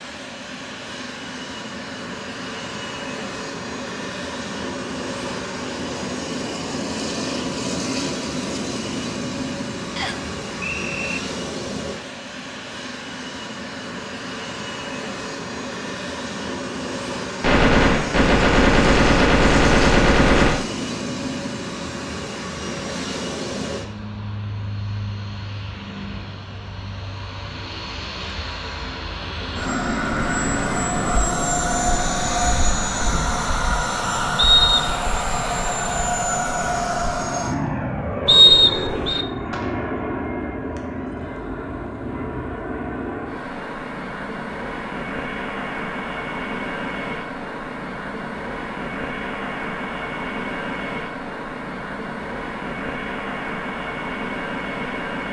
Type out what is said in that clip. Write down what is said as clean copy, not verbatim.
(no speech)